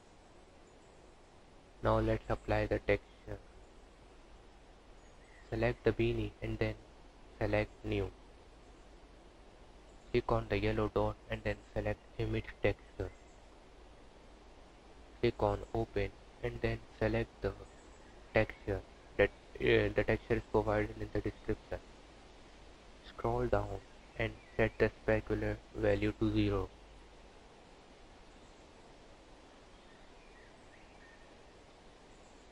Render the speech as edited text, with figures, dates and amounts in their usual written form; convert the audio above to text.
Now let's apply the texture. Select the beanie and then select new. Click on the yellow dot and then select image texture. Click on open and then select the texture. The texture is provided in the description. Scroll down and set the specular value to 0.